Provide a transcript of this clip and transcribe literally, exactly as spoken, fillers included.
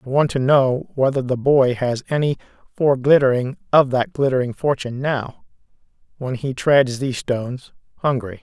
want to know whether the boy has any foreglittering of that glittering fortune now, when he treads these stones, hungry.